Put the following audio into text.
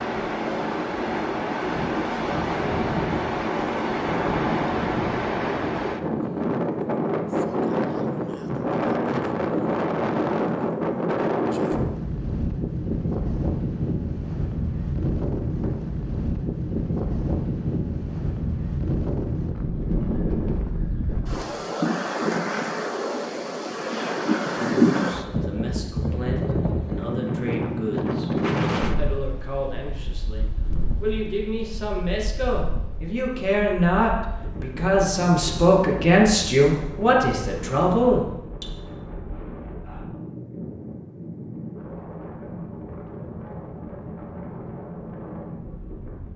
Will you give me some mescal? If you care not, because some spoke against you, what is the trouble?